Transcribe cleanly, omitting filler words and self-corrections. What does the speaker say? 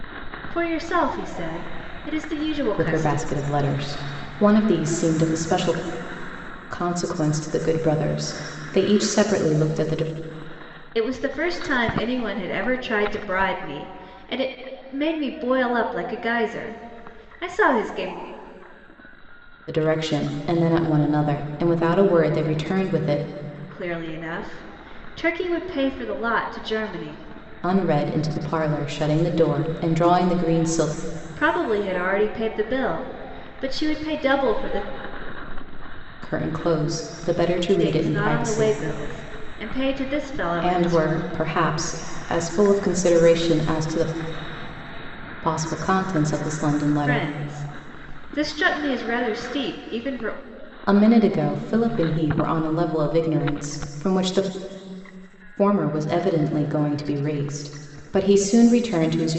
For yourself, he said. It is the usual with her basket of letters. One of these seemed of a special consequence to the good brothers. They each separately looked at the It was the first time anyone had ever tried to bribe me, and it made me boil up like a geyser. I saw his game. The direction, and then at one another, and without a word they returned with it. Clearly enough. Turkey would pay for the lot to Germany. Unread into the parlor, shutting the door, and drawing the green silk. Probably had already paid the bill, but she would pay double for the curtain closed, the better to read it in privacy. And pay to this fellow. And were, perhaps, as full of consideration as to the possible contents of this London letter. Friends. This struck me as rather steep, even for... A minute ago, Philip and he were on a level of ignorance, from which the former was evidently going to be raised. But he soon returned to his